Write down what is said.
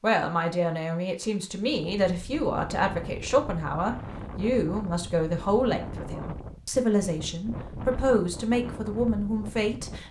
Well, my dear Naomi, it seems to me that if you are to advocate Schopenhauer, you must go the whole length with him. Civilization proposed to make for the woman whom fate